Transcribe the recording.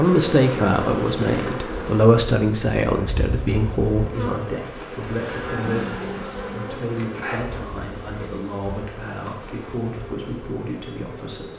One mistake, however, was made. The lower studding sail, instead of being hauled in on deck, was left suspended and towed for some time under the larboard bow, the report of which reported to the officers.